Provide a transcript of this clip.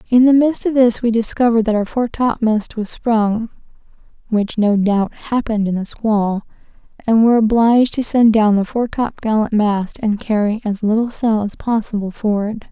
In the midst of this, we discovered that our foretopmast was sprung, which no doubt happened in the squall, and were obliged to send down the foretopgallant mast and carry as little sail as possible forward.